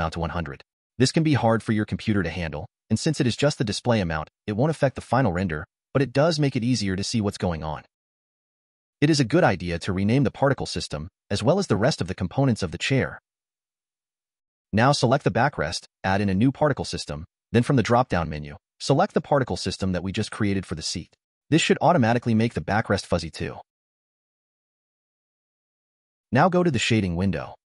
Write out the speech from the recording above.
to 100. This can be hard for your computer to handle, and since it is just the display amount, it won't affect the final render, but it does make it easier to see what's going on. It is a good idea to rename the particle system, as well as the rest of the components of the chair. Now select the backrest, add in a new particle system, then from the drop-down menu, select the particle system that we just created for the seat. This should automatically make the backrest fuzzy too. Now go to the shading window.